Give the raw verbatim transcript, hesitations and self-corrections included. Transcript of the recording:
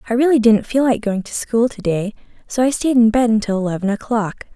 I really didn't feel like going to school today, so I stayed in bed until eleven o'clock.